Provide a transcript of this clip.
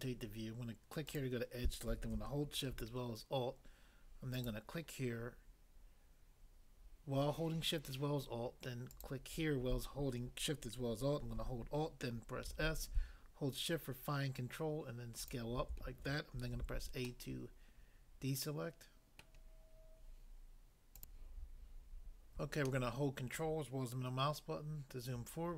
rotate the view. I'm going to click here to go to edge select. I'm going to hold shift as well as alt. I'm then going to click here while holding shift as well as alt, then click here while holding shift as well as alt. I'm going to hold alt, then press S, hold shift for fine control, and then scale up like that. I'm then going to press A to deselect. Okay, we're going to hold control as well as the middle mouse button to zoom forward.